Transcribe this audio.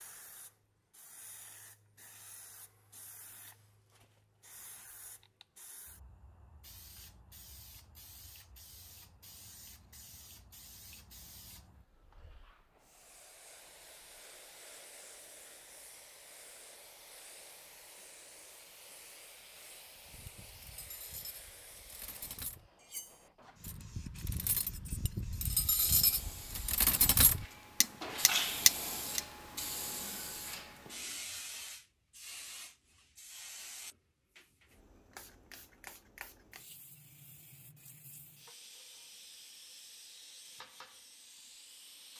(no speech)